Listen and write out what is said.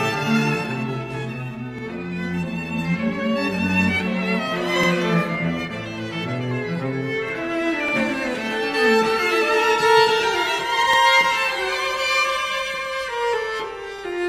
(no speech)